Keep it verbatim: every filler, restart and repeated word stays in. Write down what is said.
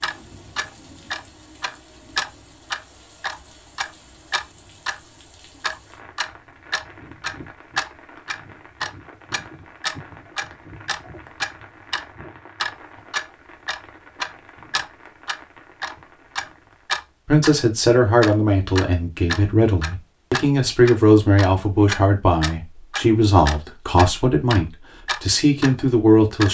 The princess had set her heart on the mantle, and gave it readily. Taking a sprig of rosemary off a bush hard by, she resolved, cost what it might, to seek him through the world till